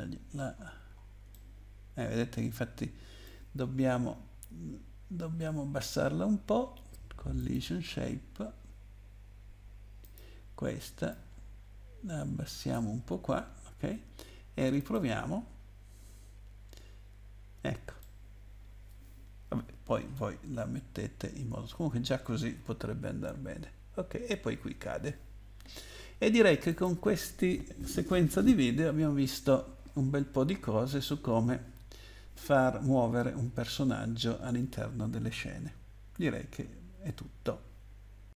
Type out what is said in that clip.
vedete che infatti dobbiamo abbassarla un po', collision shape, questa la abbassiamo un po' qua, ok, e riproviamo. Ecco, vabbè, poi voi la mettete in modo, comunque già così potrebbe andare bene, ok, e poi qui cade. E direi che con questa sequenza di video abbiamo visto un bel po' di cose su come far muovere un personaggio all'interno delle scene. Direi che è tutto.